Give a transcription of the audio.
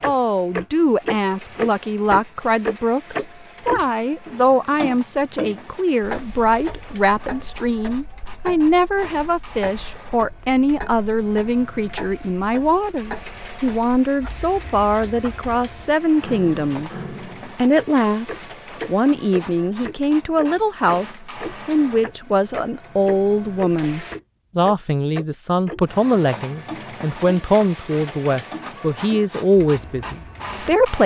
"Oh, do ask, Lucky Luck!" cried the brook. "Why, though I am such a clear, bright, rapid stream, I never have a fish or any other living creature in my waters." He wandered so far that he crossed 7 kingdoms, and at last one evening he came to a little house in which was an old woman. Laughingly the son put on the leggings and went on toward the west, for he is always busy.